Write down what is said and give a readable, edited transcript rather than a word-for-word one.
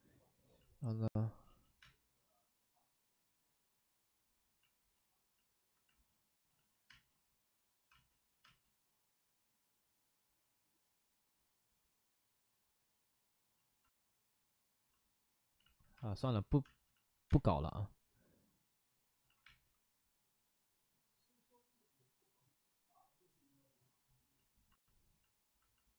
Allah.啊，算了，不搞了啊。